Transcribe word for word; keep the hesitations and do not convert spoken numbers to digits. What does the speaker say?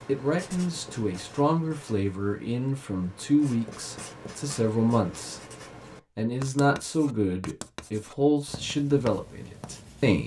It ripens to a stronger flavor in from two weeks to several months, and is not so good if holes should develop in it.